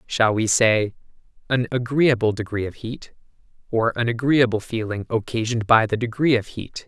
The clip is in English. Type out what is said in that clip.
Shall we say, an agreeable degree of heat, or an agreeable feeling occasioned by the degree of heat?